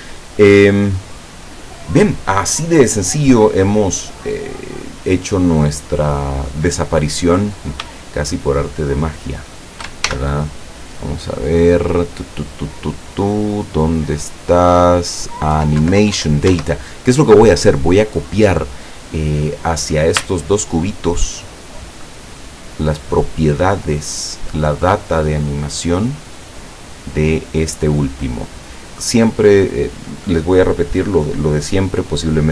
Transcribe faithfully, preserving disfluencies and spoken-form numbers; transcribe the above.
Eh, bien, así de sencillo hemos eh, hecho nuestra desaparición casi por arte de magia, ¿verdad? Vamos a ver, tu, tu, tu, tu, tu, ¿dónde estás? Animation Data. ¿Qué es lo que voy a hacer? Voy a copiar eh, hacia estos dos cubitos las propiedades, la data de animación de este último. Siempre eh, les voy a repetir lo, lo de siempre, posiblemente